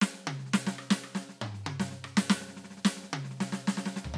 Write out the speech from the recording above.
(no speech)